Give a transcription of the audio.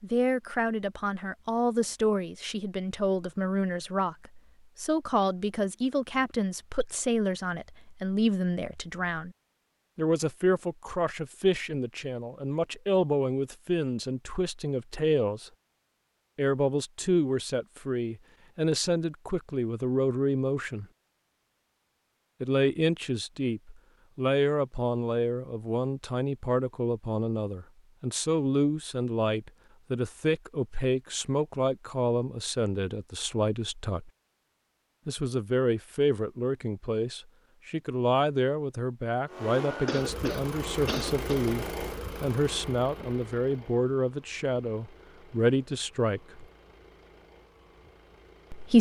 There crowded upon her all the stories she had been told of Marooner's Rock, so called because evil captains put sailors on it and leave them there to drown. There was a fearful crush of fish in the channel, and much elbowing with fins and twisting of tails. Air bubbles, too, were set free, and ascended quickly with a rotary motion. It lay inches deep, layer upon layer of one tiny particle upon another, and so loose and light that a thick, opaque, smoke-like column ascended at the slightest touch. This was a very favorite lurking place. She could lie there with her back right up against the under surface of the leaf, and her snout on the very border of its shadow, ready to strike.